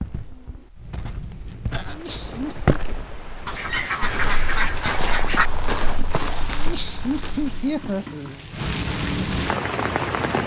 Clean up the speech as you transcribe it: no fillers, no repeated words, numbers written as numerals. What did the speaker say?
Yeah.